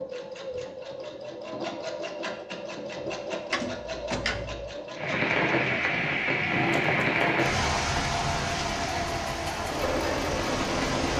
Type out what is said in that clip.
(no speech)